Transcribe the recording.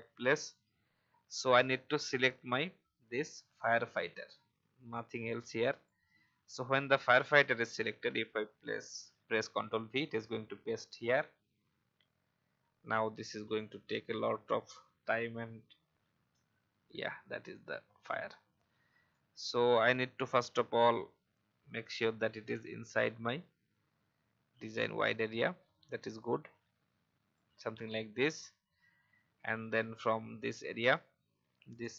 place. So I need to select this firefighter, nothing else here. So when the firefighter is selected, if I press Ctrl V, it is going to paste here. Now this is going to take a lot of time, and yeah, that is the fire. So I need to first of all make sure that it is inside my design wide area. That is good, something like this. And then from this area, this